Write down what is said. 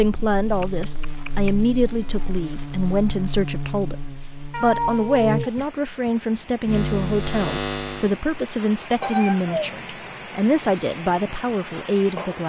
Having planned all this, I immediately took leave and went in search of Talbot. But on the way I could not refrain from stepping into a hotel for the purpose of inspecting the miniature, and this I did by the powerful aid of the glass.